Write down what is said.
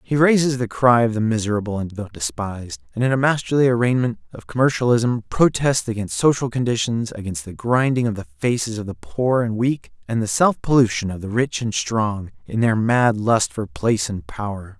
He raises the cry of the miserable and the despised, and in a masterly arraignment of commercialism, protests against social conditions, against the grinding of the faces of the poor and weak, and the self-pollution of the rich and strong in their mad lust for place and power.